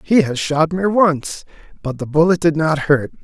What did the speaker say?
He has shot Mir once, but the bullet did not hurt.